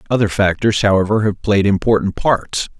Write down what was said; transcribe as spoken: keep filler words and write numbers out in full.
Other factors, however, have played important parts.